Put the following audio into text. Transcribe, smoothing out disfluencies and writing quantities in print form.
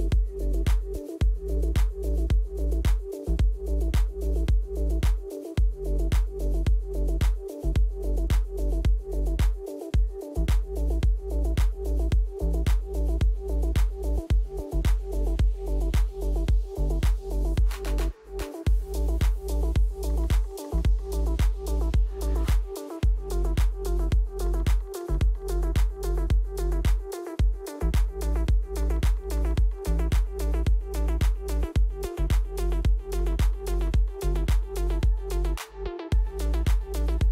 (no speech)